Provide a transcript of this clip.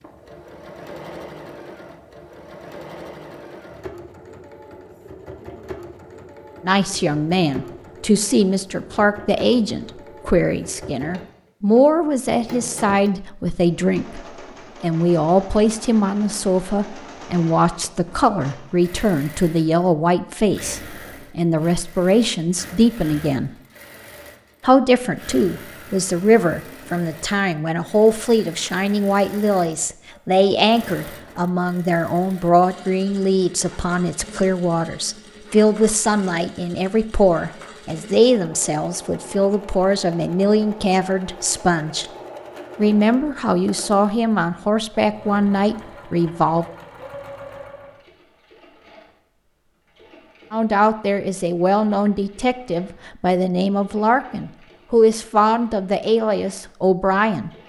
"Nice young man. To see Mr. Clark, the agent?" queried Skinner. Moore was at his side with a drink, and we all placed him on the sofa and watched the color return to the yellow-white face and the respirations deepen again. How different, too, was the river from the time when a whole fleet of shining white lilies lay anchored among their own broad green leaves upon its clear waters, filled with sunlight in every pore, as they themselves would fill the pores of a million-caverned sponge. Remember how you saw him on horseback one night, found out there is a well-known detective by the name of Larkin, who is fond of the alias O'Brien.